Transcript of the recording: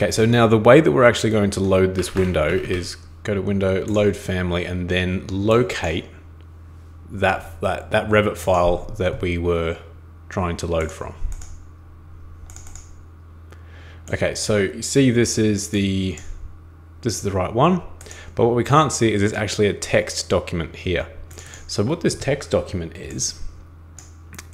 Okay, so now the way that we're actually going to load this window is go to Window, Load Family, and then locate that Revit file that we were trying to load from. Okay, so you see this is the right one, but what we can't see is there's actually a text document here. So what this text document is